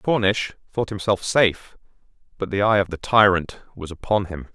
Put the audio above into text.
Cornish thought himself safe, but the eye of the tyrant was upon him.